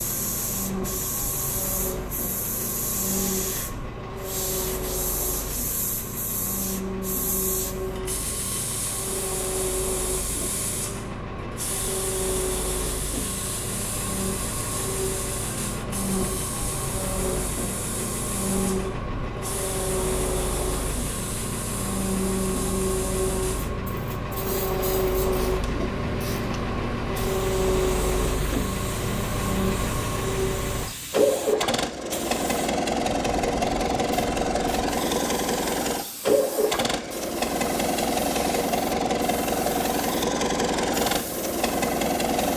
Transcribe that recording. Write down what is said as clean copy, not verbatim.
(no speech)